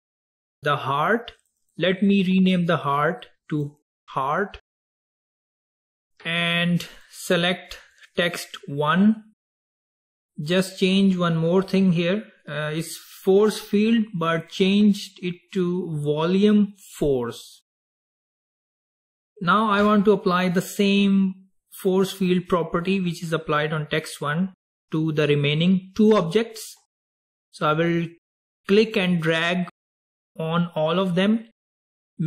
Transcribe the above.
the heart. Let me rename the heart to heart and select text 1. Just change one more thing here. It's force field, but changed it to volume force. Now I want to apply the same force field property which is applied on text 1 to the remaining 2 objects. So I will click and drag on all of them.